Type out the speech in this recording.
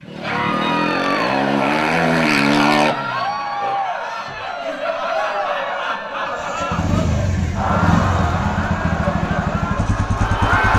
(no speech)